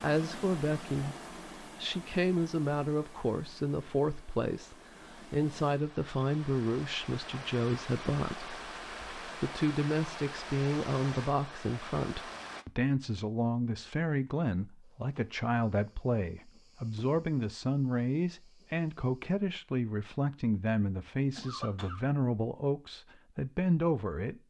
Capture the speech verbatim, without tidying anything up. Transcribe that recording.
As for Becky, she came as a matter of course in the fourth place, inside of the fine barouche Mister Joes had bought, the two domestics being on the box in front. Dances along this fairy glen like a child at play, absorbing the sun rays and coquettishly reflecting them in the faces of the venerable oaks that bend over it